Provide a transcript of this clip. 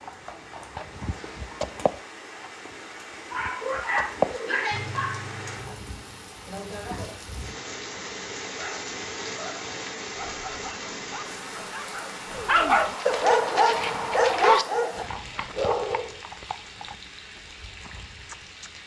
(no speech)